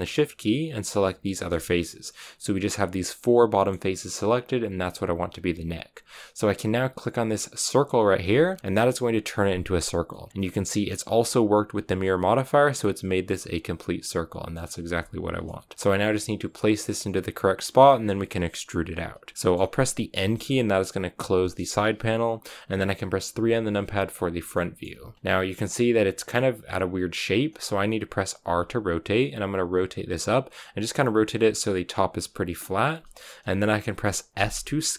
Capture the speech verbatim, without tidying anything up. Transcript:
the Shift key and select these other faces. So we just have these four bottom faces selected, and that's what I want to be the neck. So I can now click on this circle right here, and that is going to turn it into a circle. And you can see it's also worked with the mirror modifier, so it's made this a complete circle, and that's exactly what I want. So I now just need to place this into the correct spot, and then we can extrude it out. So I'll press the N key, and that is going to close the side panel, and then I can press three on the numpad for the front view. Now you can see that it's kind of at a weird shape, so I need to press R to rotate, and I'm going to rotate this up and just kind of rotate it so the top is pretty flat, and then I can press S to scale.